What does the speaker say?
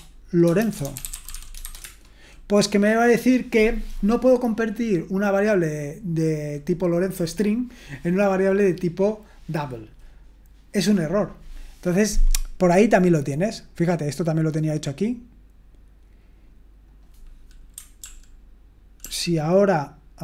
Lorenzo. Pues que me va a decir que no puedo convertir una variable de tipo Lorenzo string en una variable de tipo double. Es un error. Entonces, por ahí también lo tienes. Fíjate, esto también lo tenía hecho aquí. Si ahora